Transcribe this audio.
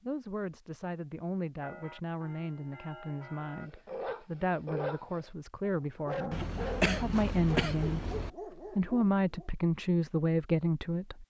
Those words decided the only doubt which now remained in the captain's mind, the doubt whether the course was clear before him. I have my end to gain, and who am I to pick and choose the way of getting to it?